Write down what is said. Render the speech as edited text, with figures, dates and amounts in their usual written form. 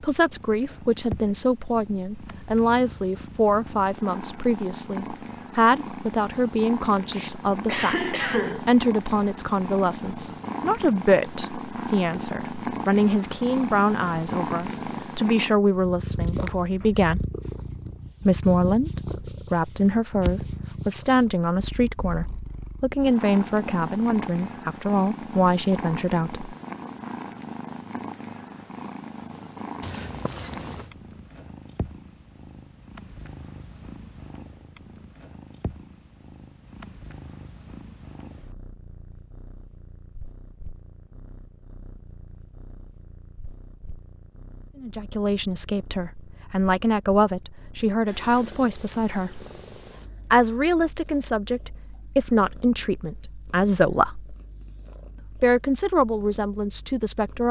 Cosette's grief, which had been so poignant and lively 4 or 5 months previously, had, without her being conscious of the fact, entered upon its convalescence. "Not a bit," he answered, running his keen brown eyes over us, to be sure we were listening before he began. Miss Moreland, wrapped in her furs, was standing on a street corner, looking in vain for a cab and wondering, after all, why she had ventured out. An ejaculation escaped her, and like an echo of it, she heard a child's voice beside her, as realistic in subject, if not in treatment, as Zola. Bear a considerable resemblance to the spectre